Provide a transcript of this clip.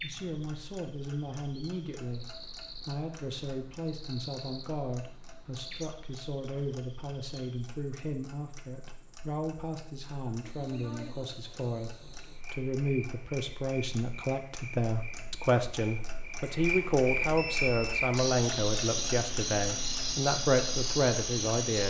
You see that my sword was in my hand immediately. My adversary placed himself on guard. I struck his sword over the palisade and threw him after it. Raoul passed his hand, trembling, across his forehead to remove the perspiration that collected there. Question. But he recalled how absurd Samoylenko had looked yesterday, and that broke the thread of his ideas.